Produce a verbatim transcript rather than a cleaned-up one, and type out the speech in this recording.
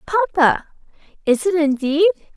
Papa, is it indeed?